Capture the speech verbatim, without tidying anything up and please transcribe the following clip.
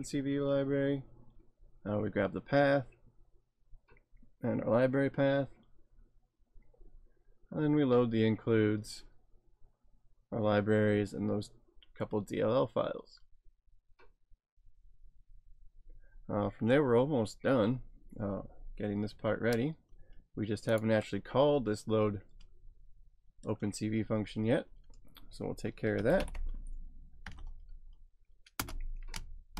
C V library. Now we grab the path and our library path, and then we load the includes, our libraries, and those couple D L L files. Uh, from there we're almost done uh, getting this part ready. We just haven't actually called this load OpenCV function yet, so we'll take care of that.